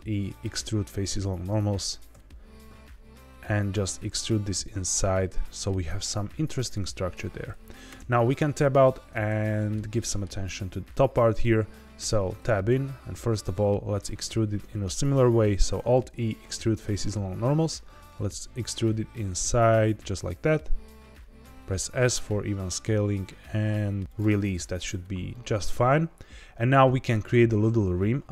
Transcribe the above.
extrude faces along normals and just extrude this inside, so we have some interesting structure there. Now we can tab out and give some attention to the top part here. So tab in, and first of all let's extrude it in a similar way. So Alt E, extrude faces along normals. Let's extrude it inside just like that. Press S for even scaling and release. That should be just fine. And now we can create a little rim